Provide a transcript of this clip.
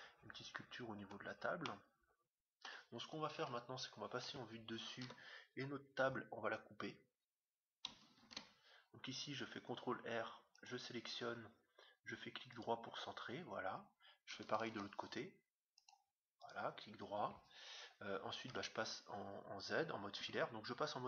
une petite sculpture au niveau de la table. Donc ce qu'on va faire maintenant, c'est qu'on va passer en vue de dessus et notre table, on va la couper. Donc ici je fais CTRL R, je sélectionne, je fais clic droit pour centrer, voilà. Je fais pareil de l'autre côté, voilà, clic droit. Ensuite je passe en Z, en mode filaire, donc je passe en mode